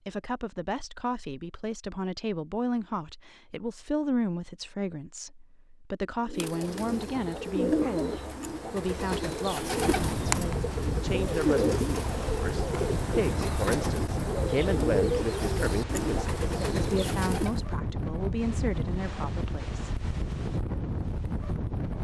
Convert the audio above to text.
If a cup of the best coffee be placed upon a table boiling hot, it will fill the room with its fragrance. But the coffee, when warmed again after being cold, will be found to have lost its flavor. Change their mood. Pigs, for instance, came and went with disturbing frequency. As we have found most practical, will be inserted in their proper place.